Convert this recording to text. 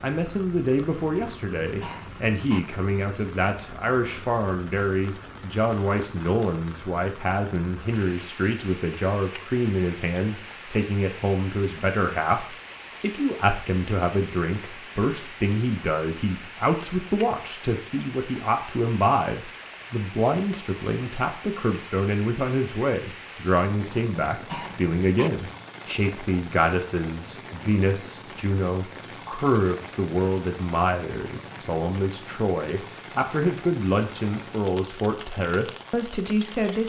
I met him the day before yesterday, and he coming out of that Irish farm dairy John Wyse Nolan's wife has in Henry Street with a jar of cream in his hand, taking it home to his better half. If you ask him to have a drink, first thing he does, he outs with the watch to see what he ought to imbibe. The blind stripling tapped the curbstone and went on his way, drawing his cane back, feeling again. Shapely goddesses, Venus, Juno, curves the world admires, solemn as Troy, after his good lunch in Earlsfort Terrace. Was to do so this